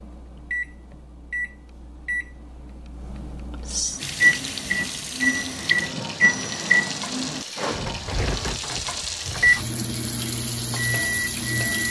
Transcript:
(no speech)